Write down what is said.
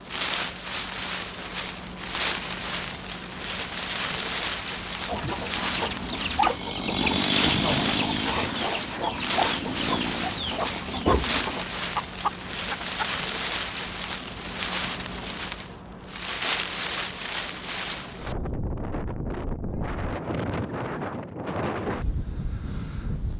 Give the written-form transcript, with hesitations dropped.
(no speech)